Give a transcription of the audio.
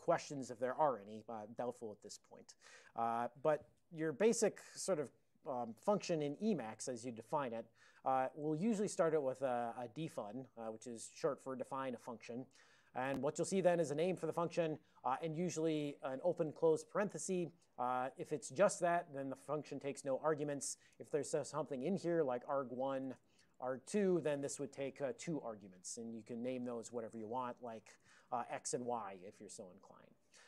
questions, if there are any, doubtful at this point. But your basic sort of function in Emacs, as you define it, will usually start it with a defun, which is short for define a function. And what you'll see then is a name for the function, and usually an open-close parenthesis. If it's just that, then the function takes no arguments. If there's something in here like arg1, arg2, then this would take 2 arguments. And you can name those whatever you want, like x and y, if you're so inclined.